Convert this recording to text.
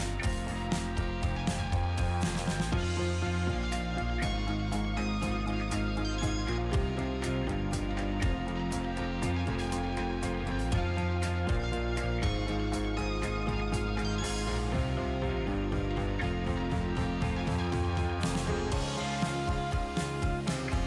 (no speech)